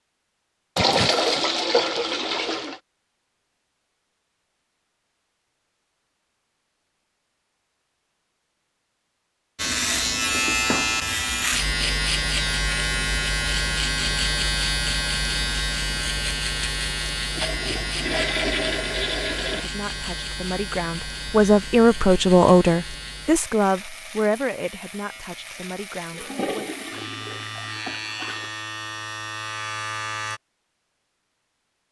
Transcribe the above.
Not touched the muddy ground, was of irreproachable odor. This glove, wherever it had not touched the muddy ground,